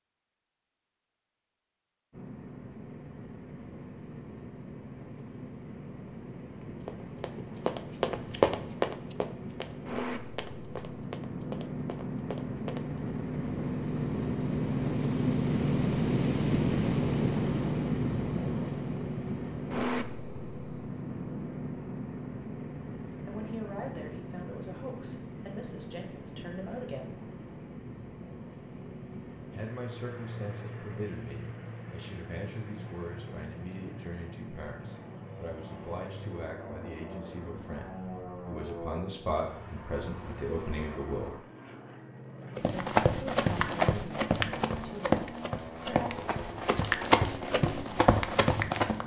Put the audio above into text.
And when he arrived there, he found it was a hoax, and Mrs. Jenkins turned him out again. Had my circumstances permitted me, I should have answered these words by an immediate journey to Paris, but I was obliged to act by the agency of a friend, who was upon the spot and present at the opening of the will. It had seemed to have come from midnight for the past 2 days, perhaps